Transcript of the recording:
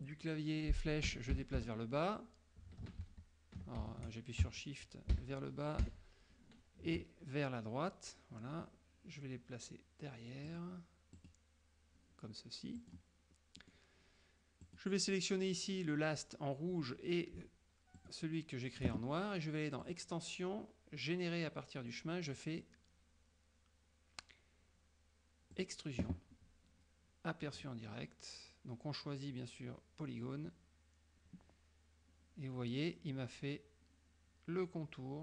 du clavier flèche, je déplace vers le bas. J'appuie sur Shift vers le bas et vers la droite. Voilà, je vais les placer derrière, comme ceci. Je vais sélectionner ici le last en rouge et celui que j'ai créé en noir, et je vais aller dans Extension, générer à partir du chemin, je fais Extrusion, aperçu en direct. Donc on choisit bien sûr Polygone, et vous voyez, il m'a fait le contour